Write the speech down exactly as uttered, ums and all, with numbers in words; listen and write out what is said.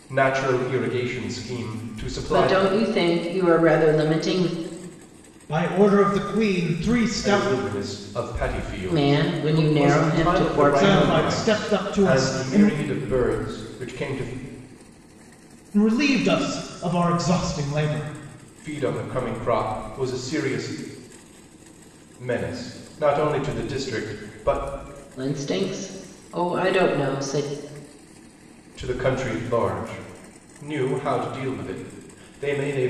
natural irrigation scheme to supply... But don't you think you are rather limiting... By order of the Queen, three stout... wilderness of paddy fields. Man, when you narrow him to four Zenobite stepped up to us and... myriad of birds which came to... and relieved us of our exhausting labor. Feed on the coming crop was a serious menace, not only to the district, but... Instincts? Oh, I don't know, said... to the country at large, knew how to deal with it. They made a